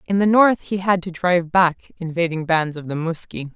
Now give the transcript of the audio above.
In the north, he had to drive back invading bands of the Muski.